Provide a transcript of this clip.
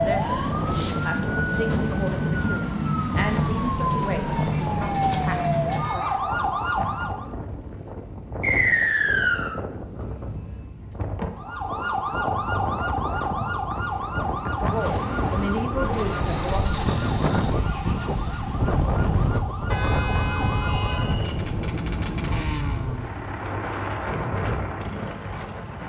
There, you have to put things in order for the killing, and in such a way that you cannot be taxed with a crime. After all, the medieval view of philosophy.